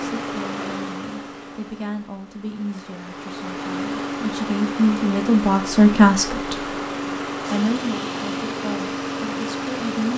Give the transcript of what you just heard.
They began all to be easier after some time, and she gave me the little box or casket. I know not how to call it, but it was for eating